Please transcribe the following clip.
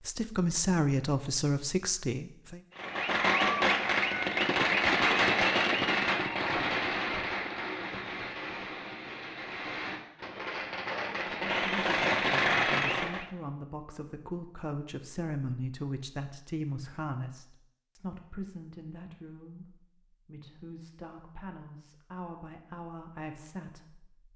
Stiff Commissariat Officer of 60. On the box of the cool coach of ceremony to which that team was harnessed. It's not prisoned in that room, mid whose dark panels, hour by hour, I have sat,